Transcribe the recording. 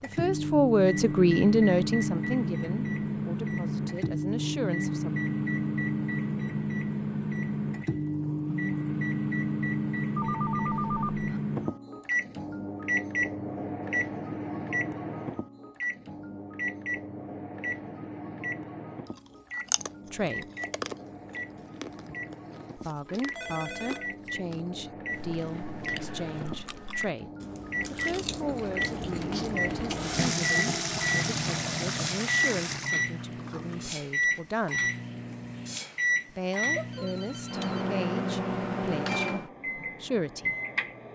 The first 4 words agree in denoting something given or deposited as an assurance of something. Trade. Bargain, barter, change, deal, exchange, trade. The first 4 words agree in denoting something given or deposited as an assurance of something to be given, paid, or done. Bail, earnest, gage, pledge, surety.